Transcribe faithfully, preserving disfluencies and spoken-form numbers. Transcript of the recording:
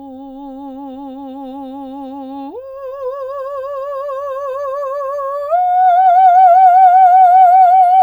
(no speech)